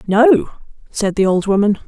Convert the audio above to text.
"No," said the old woman.